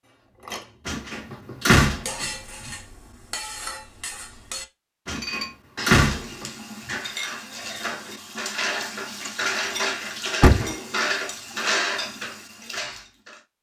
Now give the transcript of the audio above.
(no speech)